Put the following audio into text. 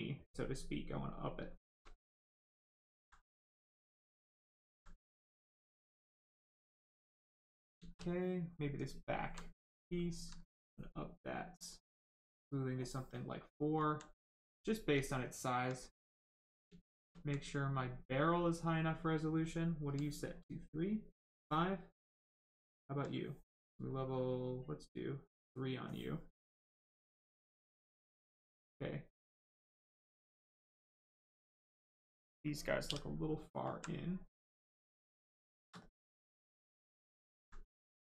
so to speak. I want to up it. Okay, maybe this back piece, and up that, moving to something like 4, just based on its size. Make sure my barrel is high enough resolution. What do you set? 2, 3, 5? How about you? Level, let's do 3 on you. Okay. These guys look a little far in.